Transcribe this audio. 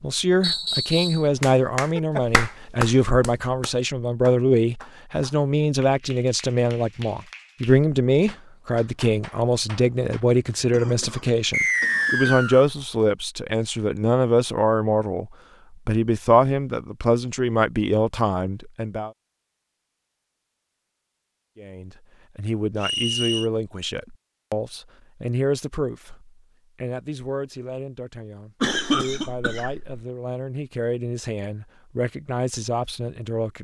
Monsieur, a king who has neither army nor money, as you have heard my conversation with my brother Louis, has no means of acting against a man like moi. You bring him to me? Cried the king, almost indignant at what he considered a mystification. It was on Joseph's lips to answer that none of us are immortal, but he bethought him that the pleasantry might be ill-timed, and bowed gained, and he would not easily relinquish it. And here is the proof. And at these words he led in D'Artagnan, who, by the light of the lantern he carried in his hand, recognized his obstinate interlocutor.